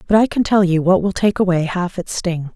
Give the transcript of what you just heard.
but I can tell you what will take away half its sting.